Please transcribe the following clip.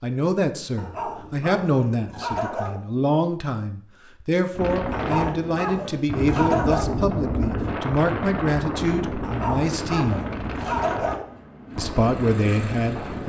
"I know that, sir. I have known that," said the Queen, "a long time. Therefore I am delighted to be able thus publicly to mark my gratitude and my esteem." The spot where they had had